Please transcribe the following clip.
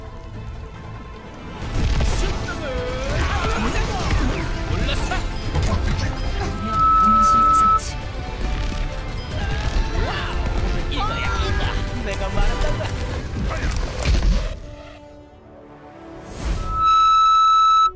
(no speech)